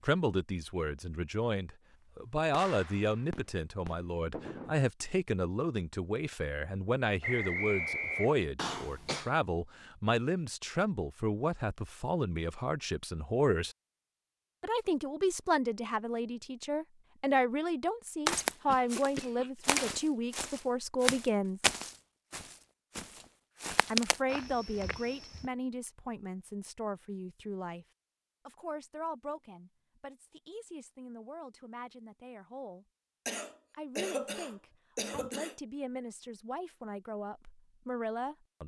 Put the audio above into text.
trembled at these words and rejoined, "By Allah the Omnipotent, O my lord, I have taken a loathing to wayfare, and when I hear the words voyage or travel, my limbs tremble for what hath befallen me of hardships and horrors." "But I think it will be splendid to have a lady teacher, and I really don't see how I am going to live through the 2 weeks before school begins. I'm afraid there'll be a great many disappointments in store for you through life. Of course, they're all broken, but it's the easiest thing in the world to imagine that they are whole. I really think I'd like to be a minister's wife when I grow up. Marilla?"